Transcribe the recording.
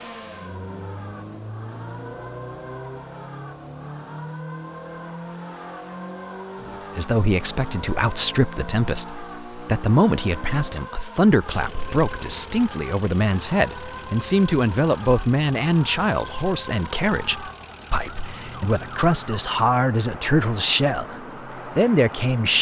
as though he expected to outstrip the tempest. That the moment he had passed him, a thunderclap broke distinctly over the man's head and seemed to envelop both man and child, horse and carriage. Pipe, and with a crust as hard as a turtle's shell. Then there came